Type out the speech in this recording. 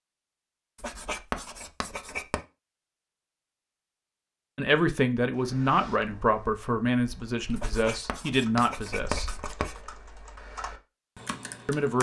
And everything that it was not right and proper for a man in his position to possess, he did not possess. Primitive